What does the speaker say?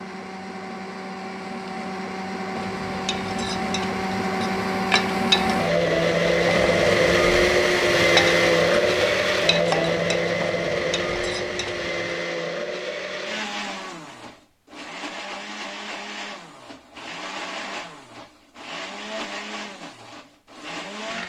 (no speech)